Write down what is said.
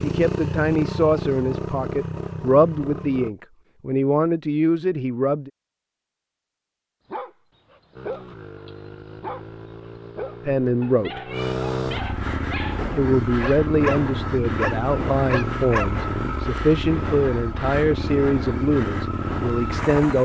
He kept a tiny saucer in his pocket, rubbed with the ink. When he wanted to use it, he rubbed pen and wrote. It will be readily understood that outlying forms, sufficient for an entire series of lunars, will extend